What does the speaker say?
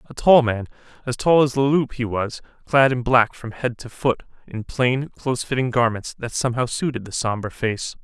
A tall man, as tall as Leloup he was, clad in black from head to foot, in plain, close-fitting garments that somehow suited the somber face.